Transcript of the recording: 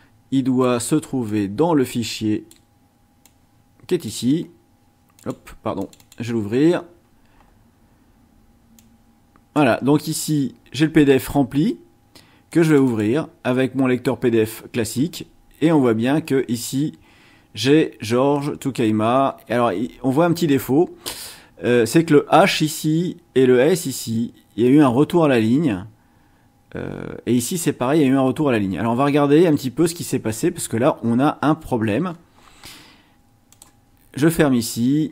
il doit se trouver dans le fichier qui est ici. Hop, pardon, je vais l'ouvrir. Voilà, donc ici, j'ai le PDF rempli que je vais ouvrir avec mon lecteur PDF classique. Et on voit bien que ici, j'ai Georges Toukaima. Alors, on voit un petit défaut. C'est que le H ici et le S ici, il y a eu un retour à la ligne. Et ici, c'est pareil, il y a eu un retour à la ligne. Alors, on va regarder un petit peu ce qui s'est passé, parce que là, on a un problème. Je ferme ici.